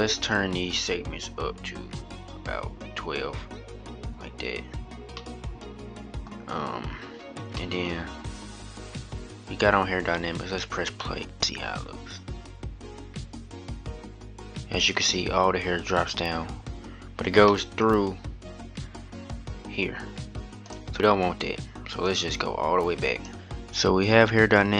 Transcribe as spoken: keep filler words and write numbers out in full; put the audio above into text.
Let's turn these segments up to about twelve, like that. Um, and then we got on here dynamics. Let's press play, see how it looks. As you can see, all the hair drops down, but it goes through here. So we don't want that. So let's just go all the way back. So we have hair dynamics.